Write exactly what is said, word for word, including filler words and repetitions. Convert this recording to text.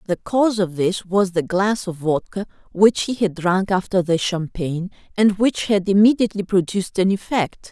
The cause of this was the glass of vodka which he had drunk after the champagne and which had immediately produced an effect.